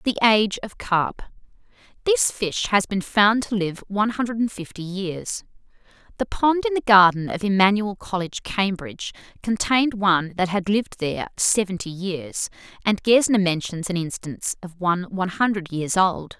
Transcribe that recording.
the age of carp. This fish has been found to live 150 years. The pond in the garden of Emmanuel College, Cambridge, contained one that had lived there 70 years, and Gesner mentions an instance of one 100 years old.